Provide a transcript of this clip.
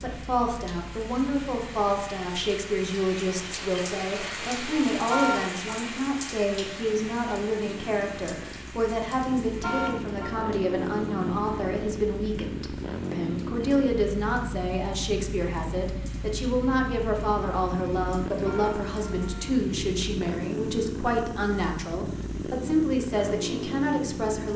But Falstaff, the wonderful Falstaff, Shakespeare's eulogists will say, and in at all events, one cannot say that he is not a living character, or that having been taken from the comedy of an unknown author, it has been weakened. Cordelia does not say, as Shakespeare has it, that she will not give her father all her love, but will love her husband too should she marry, which is quite unnatural, but simply says that she cannot express her